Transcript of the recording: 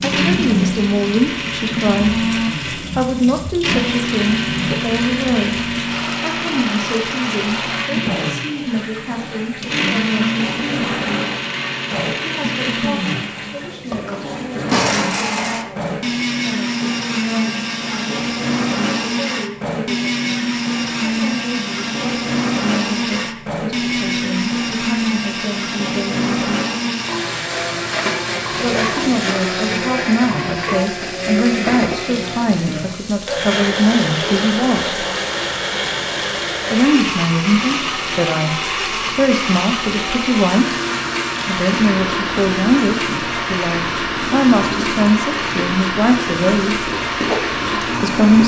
I wouldn't miss the volume, she cried. I would not do such a thing for all the world. How can you be so pleasing? Don't you see, niggled Catherine, staring at him suspiciously. He has got a partner. I wish he had asked you to come and sing at my wedding. Honestly, none of his kind. He is a very clever gentleman. I thought maybe you'd like him. No, he said, Mr. Catherine, if nothing had done to you very lately. Well, I could not work. I was half mad, I say, and went about so fine I could not discover his name, who he was. "A Englishman, isn't he?" said I. "Very smart, with a pretty wife?" "I don't know what you call youngish," he laughed. "My master's turned 60 and his wife's of age." "As for himself?"